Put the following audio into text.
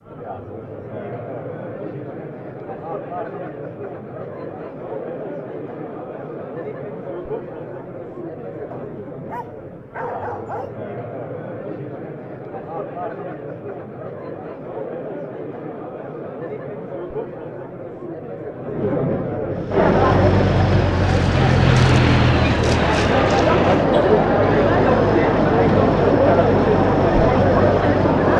(no speech)